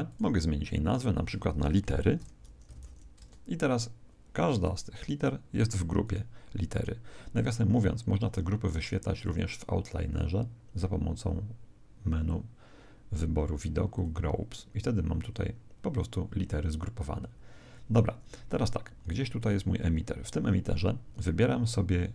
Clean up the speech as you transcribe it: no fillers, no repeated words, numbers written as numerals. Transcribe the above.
Mogę zmienić jej nazwę, na przykład na litery. I teraz każda z tych liter jest w grupie litery. Nawiasem mówiąc, można te grupy wyświetlać również w Outlinerze za pomocą menu wyboru widoku Groups. I wtedy mam tutaj po prostu litery zgrupowane. Dobra, teraz tak, gdzieś tutaj jest mój emiter. W tym emiterze wybieram sobie